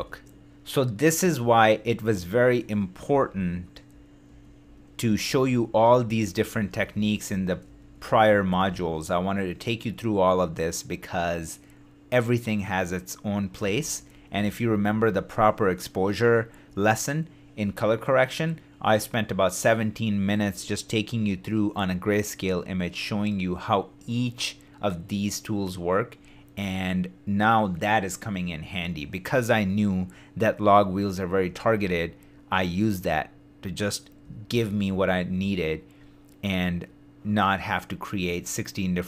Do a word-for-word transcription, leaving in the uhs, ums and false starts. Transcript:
So this is why it was very important to show you all these different techniques in the prior modules. I wanted to take you through all of this because everything has its own place. And if you remember the proper exposure lesson in color correction, I spent about seventeen minutes just taking you through on a grayscale image, showing you how each of these tools work. And now that is coming in handy. Because I knew that log wheels are very targeted, I used that to just give me what I needed and not have to create sixteen different